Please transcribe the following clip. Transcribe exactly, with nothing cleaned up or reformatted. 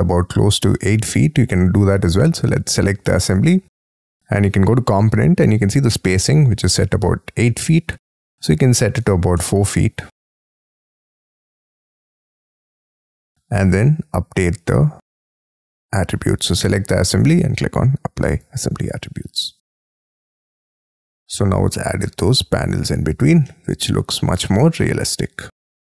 about close to eight feet. You can do that as well. So let's select the assembly and you can go to component and you can see the spacing, which is set about eight feet. So you can set it to about four feet. And then update the attributes. So select the assembly and click on apply assembly attributes. So now it's added those panels in between, which looks much more realistic.